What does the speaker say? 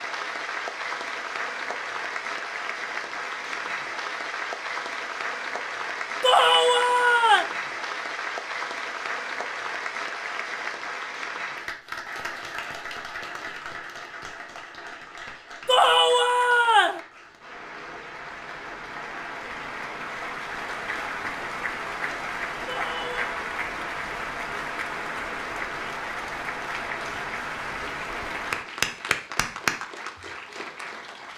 (no speech)